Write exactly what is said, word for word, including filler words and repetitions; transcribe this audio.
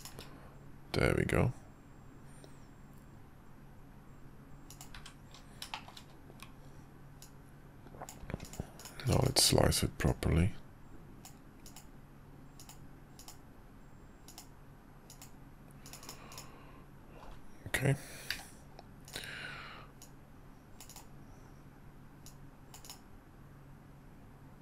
There we go. Now let's slice it properly. Okay.